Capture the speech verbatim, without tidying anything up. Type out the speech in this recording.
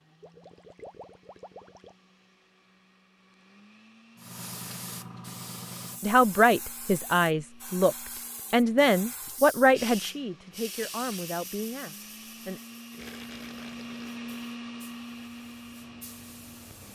How bright his eyes looked. And then, what right had she to take your arm without being asked? And